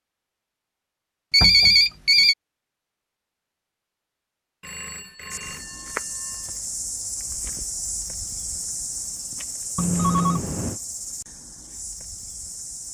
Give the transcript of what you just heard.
(no speech)